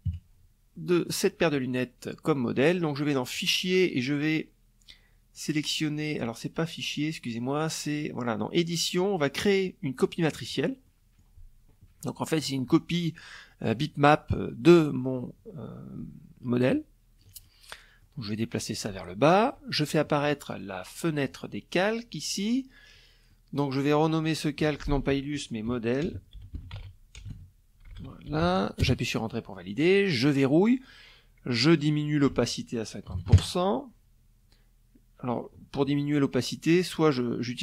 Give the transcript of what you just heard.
de cette paire de lunettes comme modèle. Donc je vais dans Fichier et je vais sélectionner, alors c'est pas Fichier, excusez-moi, c'est voilà, dans Édition, on va créer une copie matricielle. Donc en fait c'est une copie bitmap de mon modèle. Donc, je vais déplacer ça vers le bas, je fais apparaître la fenêtre des calques ici. Donc je vais renommer ce calque non pas Illus mais modèle. Voilà, j'appuie sur Entrée pour valider, je verrouille, je diminue l'opacité à 50%. Alors pour diminuer l'opacité, soit j'utilise